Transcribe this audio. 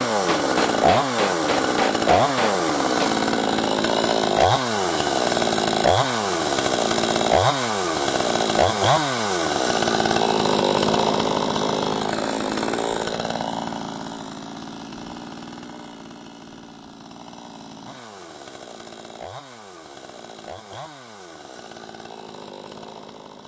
(no speech)